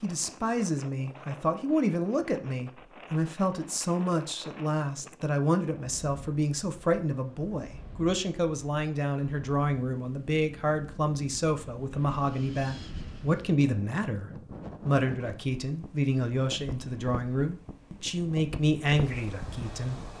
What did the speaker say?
He despises me, I thought. He won't even look at me. And I felt it so much at last that I wondered at myself for being so frightened of a boy. Grushenka was lying down in her drawing room on the big, hard, clumsy sofa with a mahogany back. "What can be the matter?" muttered Rakitin, leading Alyosha into the drawing room. "You make me angry, Rakitin."